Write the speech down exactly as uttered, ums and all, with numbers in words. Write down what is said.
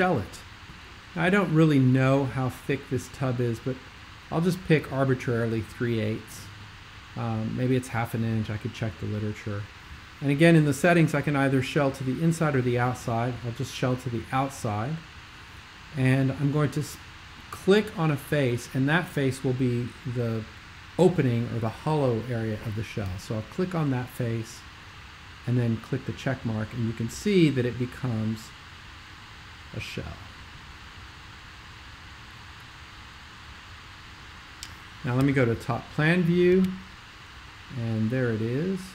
sell it. Now, I don't really know how thick this tub is, but I'll just pick arbitrarily three eighths. Um, maybe it's half an inch. I could check the literature. And again, in the settings, I can either shell to the inside or the outside. I'll just shell to the outside. And I'm going to click on a face, and that face will be the opening or the hollow area of the shell. So I'll click on that face and then click the check mark, and you can see that it becomes a shell. Now let me go to top plan view, and there it is.